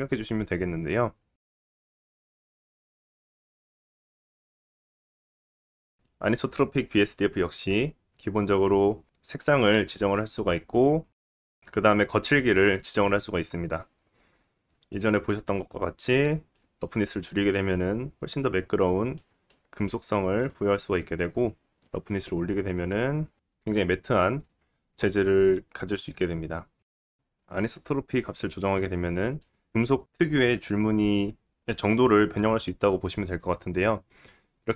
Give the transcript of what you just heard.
생각해 주시면 되겠는데요. 아니소트로픽 BSDF 역시 기본적으로 색상을 지정을 할 수가 있고 그 다음에 거칠기를 지정을 할 수가 있습니다. 예전에 보셨던 것과 같이 러프니스를 줄이게 되면은 훨씬 더 매끄러운 금속성을 부여할 수가 있게 되고, 러프니스를 올리게 되면은 굉장히 매트한 재질을 가질 수 있게 됩니다. 아니소트로피 값을 조정하게 되면은 금속 특유의 줄무늬의 정도를 변형할 수 있다고 보시면 될 것 같은데요.